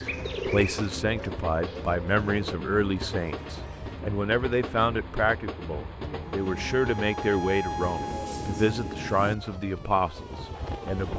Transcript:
places sanctified by memories of early saints, and whenever they found it practicable, they were sure to make their way to Rome, to visit the shrines of the apostles, and of